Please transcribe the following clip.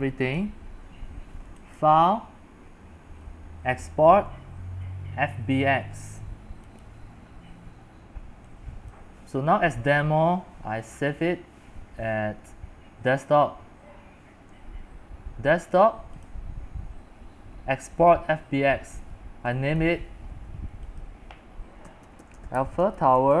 everything. File, export, FBX. So now as demo, I save it at desktop, export FBX. I name it Alpha Tower